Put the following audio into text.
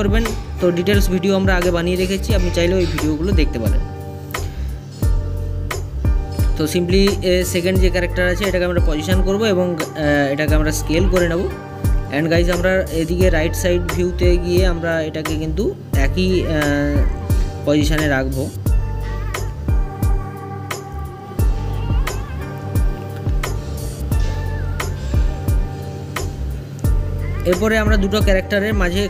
করবেন। তো details video আমরা আগে বানিয়ে রেখেছি, আপনি চাইলে ওই ভিডিওগুলো দেখতে পারেন। তো সিম্পলি সেকেন্ড যে ক্যারেক্টার আছে এটাকে আমরা পজিশন করব এবং এটাকে আমরা স্কেল করে নেব। অ্যান্ড গাইজ আমরা এদিকে রাইট সাইড ভিউতে গিয়ে আমরা এটাকে কিন্তু একই পজিশানে রাখবো। এরপরে আমরা দুটো ক্যারেক্টারের মাঝে